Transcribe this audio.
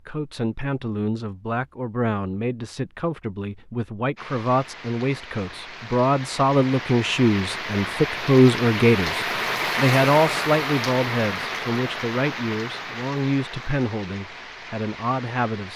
coats and pantaloons of black or brown made to sit comfortably, with white cravats and waistcoats, broad, solid-looking shoes, and thick hose or gaiters. They had all slightly bald heads, from which the right ears, long used to pen-holding, had an odd habit of